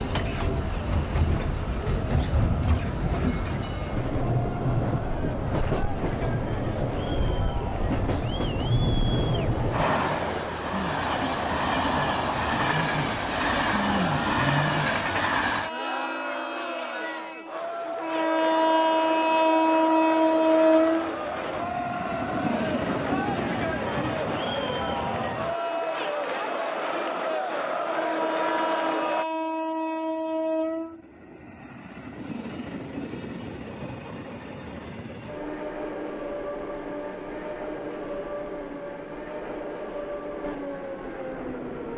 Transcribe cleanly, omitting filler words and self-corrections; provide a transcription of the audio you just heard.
(no speech)